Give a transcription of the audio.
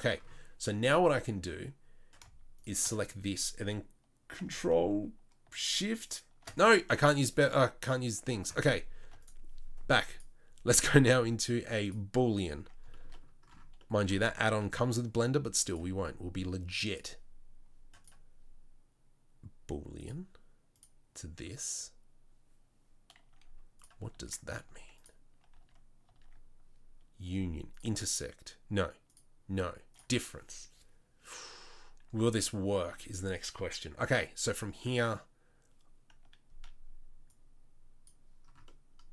Okay, so now what I can do is select this and then Control Shift. No, I can't use things. Okay, back. Let's go now into a Boolean. Mind you, that add-on comes with Blender, but still we won't. We'll be legit. Boolean to this. What does that mean? Union, intersect. No, difference. Will this work is the next question. Okay, so from here,